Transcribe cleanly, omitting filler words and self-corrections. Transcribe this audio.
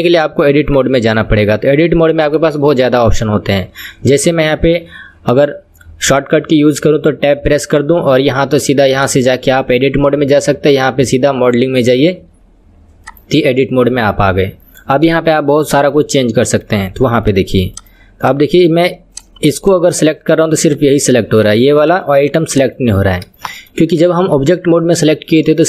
के लिए आपको एडिट मोड में जाना पड़ेगा। तो एडिट मोड में आपके पास बहुत ज़्यादा ऑप्शन होते हैं। जैसे मैं यहाँ पे अगर शॉर्टकट की यूज़ करूँ तो टैब प्रेस कर दूँ और यहाँ तो सीधा यहाँ से जाके आप एडिट मोड में जा सकते हैं। यहाँ पे सीधा मॉडलिंग में जाइए तो एडिट मोड में आप आ गए। अब यहाँ पे आप बहुत सारा कुछ चेंज कर सकते हैं। तो वहाँ पे देखिए, तो आप देखिए मैं इसको अगर सेलेक्ट कर रहा हूँ तो सिर्फ यही सिलेक्ट हो रहा है, ये वाला और आइटम सेलेक्ट नहीं हो रहा है, क्योंकि जब हम ऑब्जेक्ट मोड में सेलेक्ट किए थे तो